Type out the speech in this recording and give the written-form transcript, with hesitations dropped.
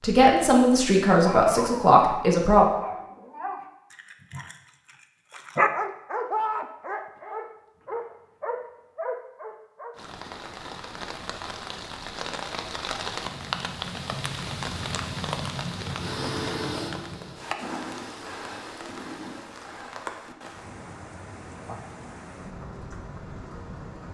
To get in some of the streetcars about 6 o'clock is a problem.